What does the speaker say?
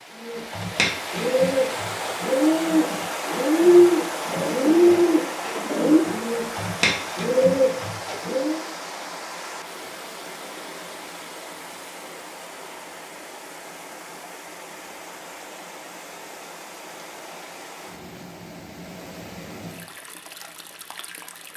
(no speech)